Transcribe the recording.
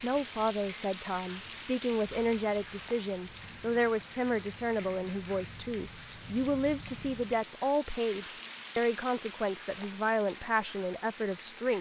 "No, father," said Tom, speaking with energetic decision, though there was tremor discernible in his voice too. "You will live to see the debts all paid." The very consequence that his violent passion and effort of strength